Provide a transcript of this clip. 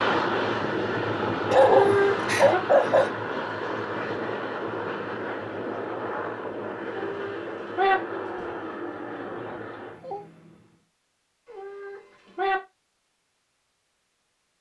(no speech)